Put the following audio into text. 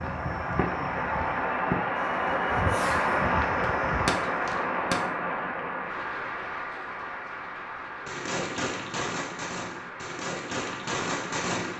(no speech)